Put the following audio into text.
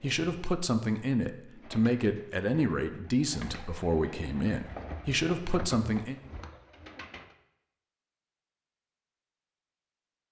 He should have put something in it to make it, at any rate, decent before we came in. He should have put something in.